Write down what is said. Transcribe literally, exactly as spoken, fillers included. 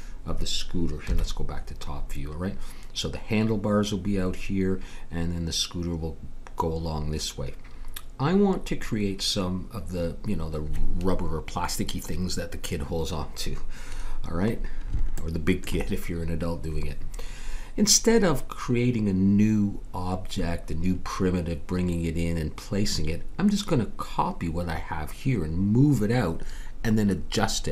of the scooter. Here, let's go back to top view, all right? So the handlebars will be out here, and then the scooter will go along this way. I want to create some of the, you know, the rubber or plasticky things that the kid holds on to, all right? Or the big kid if you're an adult doing it. Instead of creating a new object, a new primitive, bringing it in and placing it, I'm just going to copy what I have here and move it out and then adjust it.